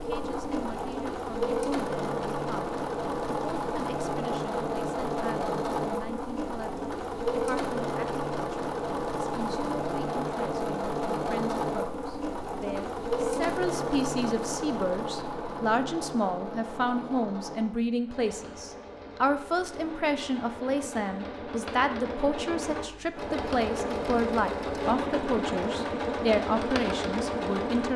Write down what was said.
pages located from the Poland part. An expedition to Iceland Island in 1911, Department of Agriculture, is considerably interesting for friends of birds. There, several species of seabirds, large and small, have found homes and breeding places. Our first impression of Laysan is that the poachers had stripped the place of bird life. Of the poachers, their operations were interrupted.